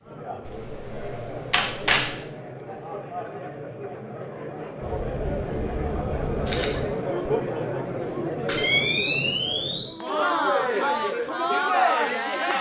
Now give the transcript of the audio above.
(no speech)